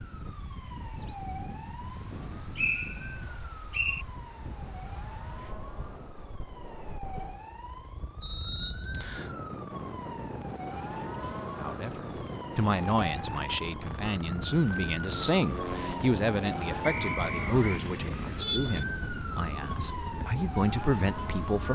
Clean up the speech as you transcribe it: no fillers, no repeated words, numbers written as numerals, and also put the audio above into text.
To my annoyance, my shade companion soon began to sing. He was evidently affected by the odors which had passed through him. I asked, "Are you going to prevent people from